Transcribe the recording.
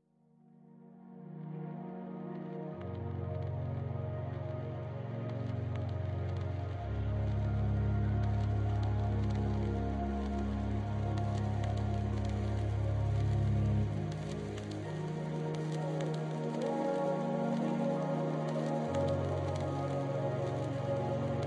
(no speech)